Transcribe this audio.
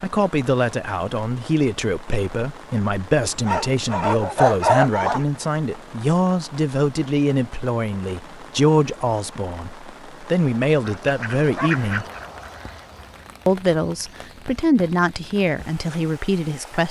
I copied the letter out on heliotrope paper, in my best imitation of the old fellow's handwriting, and signed it. Yours devotedly and imploringly, George Osborne. Then we mailed it that very evening. Old Vittles pretended not to hear until he repeated his question.